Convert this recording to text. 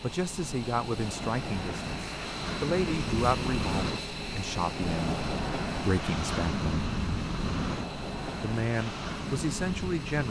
But just as he got within striking distance, the lady drew out a revolver and shot the animal, breaking his backbone. The man was essentially generous